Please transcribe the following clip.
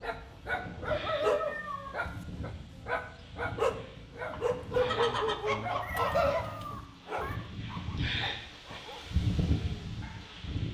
(no speech)